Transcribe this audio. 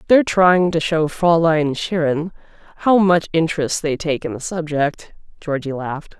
They're trying to show Fräulein Shirin how much interest they take in the subject, Georgie laughed.